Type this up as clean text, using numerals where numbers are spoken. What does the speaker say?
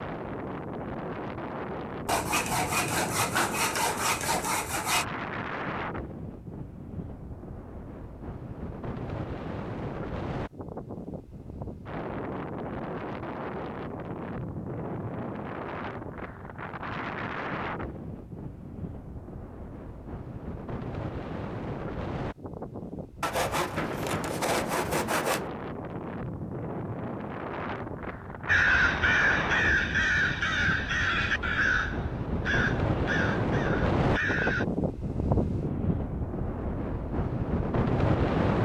(no speech)